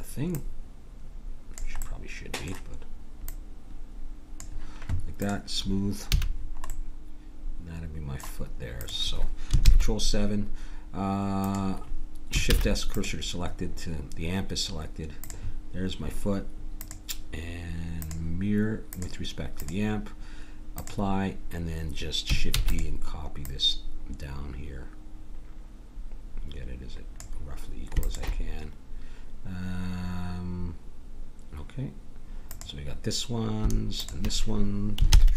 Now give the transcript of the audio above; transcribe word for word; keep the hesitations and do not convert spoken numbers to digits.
thing. Should, probably should be, but like that, smooth. That'll be my foot there. So Control seven, uh, Shift S, cursor selected, to the amp is selected. There's my foot, and mirror with respect to the amp. Apply, and then just Shift D and copy this down here. Get it as it roughly equal as I can. Um, okay, so we got this one's and this one.